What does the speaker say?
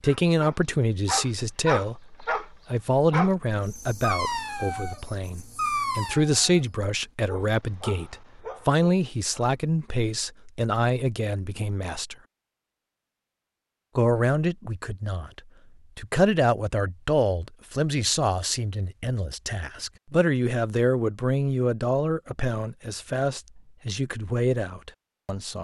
Taking an opportunity to seize his tail, I followed him around about over the plain and through the sagebrush at a rapid gait. Finally, he slackened pace, and I again became master. Go around it we could not. To cut it out with our dulled, flimsy saw seemed an endless task. Butter you have there would bring you $1 a pound as fast as you could weigh it out. One saw.